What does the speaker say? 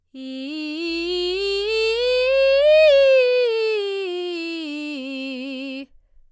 (no speech)